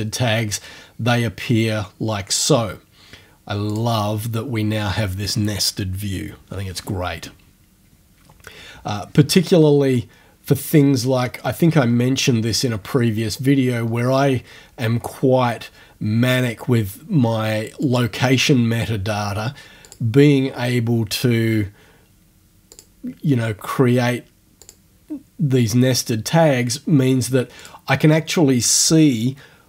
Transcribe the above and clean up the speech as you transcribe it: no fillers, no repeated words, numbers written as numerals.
tags, they appear like so. I love that we now have this nested view. I think it's great. Particularly for things like, I think I mentioned this in a previous video, where I am quite manic with my location metadata, being able to, you know, create these nested tags means that I can actually see